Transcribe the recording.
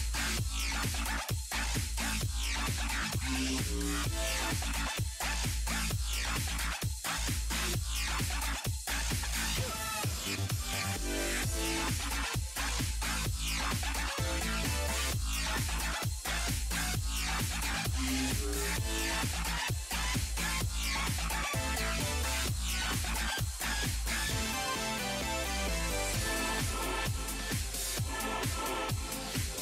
(no speech)